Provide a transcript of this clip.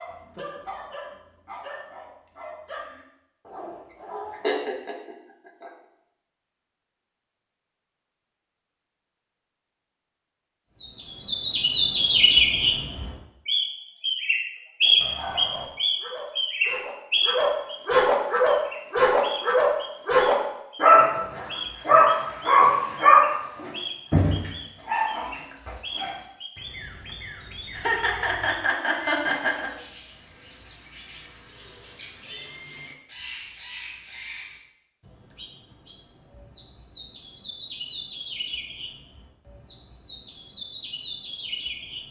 (no speech)